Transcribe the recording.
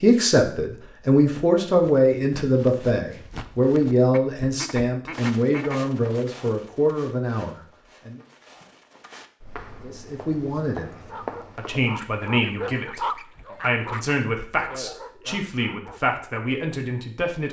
He accepted, and we forced our way into the buffet, where we yelled and stamped and waved our umbrellas for a quarter of an hour. And this if we wanted anything. Changed by the name you give it. I am concerned with facts, chiefly with the fact that we entered into definite